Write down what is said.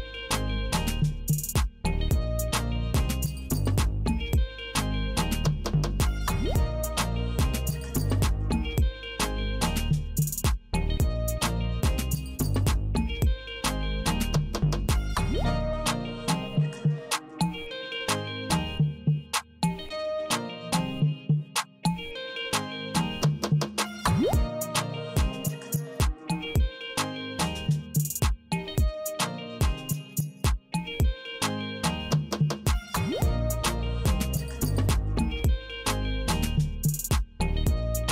(no speech)